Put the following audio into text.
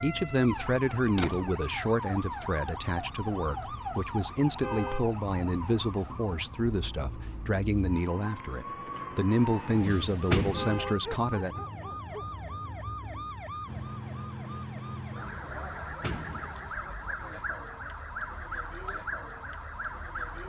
Each of them threaded her needle with a short end of thread attached to the work, which was instantly pulled by an invisible force through the stuff, dragging the needle after it. The nimble fingers of the little seamstress caught it at